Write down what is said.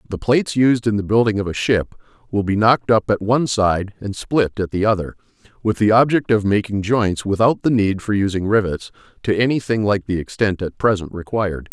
The plates used in the building of a ship will be knocked up at one side and split at the other, with the object of making joints without the need for using rivets to anything like the extent at present required.